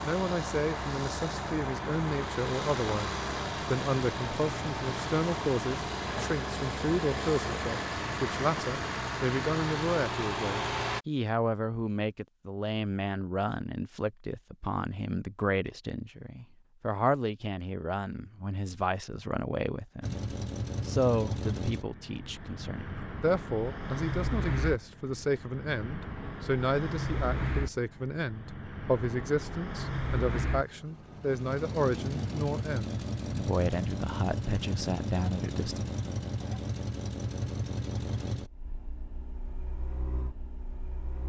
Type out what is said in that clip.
No one, I say, from the necessity of his own nature or otherwise, than under compulsion from external causes, shrinks from food or kills himself, which latter may be done in a variety of ways. He, however, who maketh the lame man run, inflicteth upon him the greatest injury. For hardly can he run, when his vices run away with him. So do the people teach concerning him. Therefore, as he does not exist for the sake of an end, so neither does he act for the sake of an end. Of his existence and of his action there is neither origin nor end. The boy had entered the hut. Petya sat down at a distance.